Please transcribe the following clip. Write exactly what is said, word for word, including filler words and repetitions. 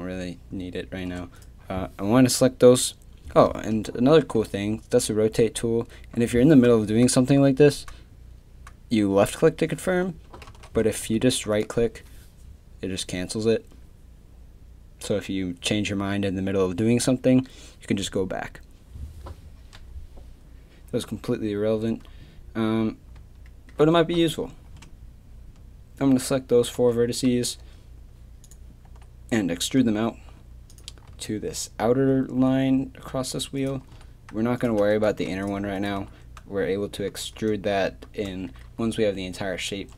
really need it right now. Uh, I want to select those. Oh, and another cool thing, that's a rotate tool. And if you're in the middle of doing something like this, you left click to confirm, but if you just right click, it just cancels it. So if you change your mind in the middle of doing something, you can just go back. That was completely irrelevant, um, but it might be useful. I'm going to select those four vertices and extrude them out to this outer line across this wheel. We're not going to worry about the inner one right now. We're able to extrude that in once we have the entire shape